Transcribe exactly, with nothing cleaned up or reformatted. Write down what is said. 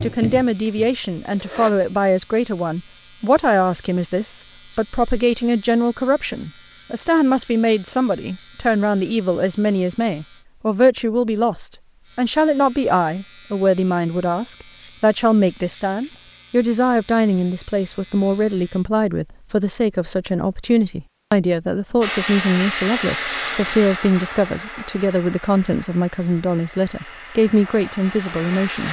to condemn a deviation and to follow it by as great a one. What, I ask him, is this, but propagating a general corruption? A stand must be made somebody, turn round the evil as many as may, or virtue will be lost. And shall it not be I, a worthy mind would ask, that shall make this stand? Your desire of dining in this place was the more readily complied with, for the sake of such an opportunity. Idea that the thoughts of meeting Mister Lovelace, for fear of being discovered, together with the contents of my cousin Dolly's letter, gave me great and visible emotion.